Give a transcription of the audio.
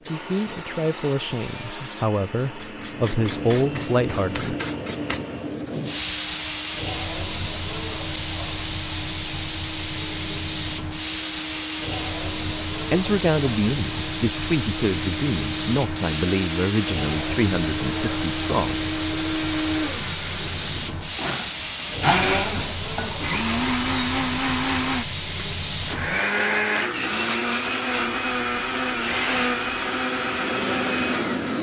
He seemed a trifle ashamed, however, of his old lightheartedness. As regarded the enemy, this 23rd Dragoons, not, I believe, originally 350 strong.